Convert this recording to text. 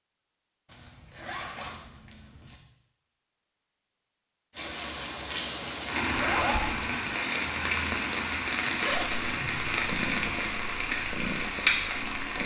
(no speech)